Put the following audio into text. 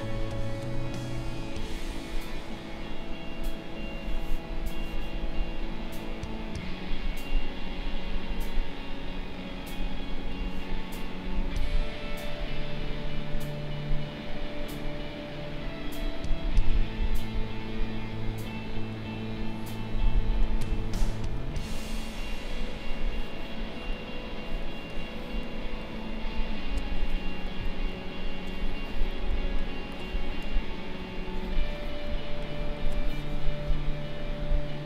(no speech)